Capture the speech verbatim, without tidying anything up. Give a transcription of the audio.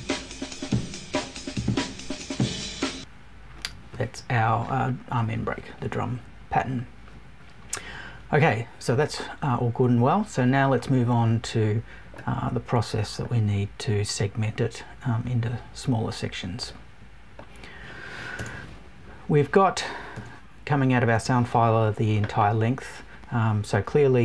That's our uh, Amen break, the drum pattern. Okay, so that's uh, all good and well. So now let's move on to uh, the process that we need to segment it um, into smaller sections. We've got coming out of our sound filer the entire length, um, so clearly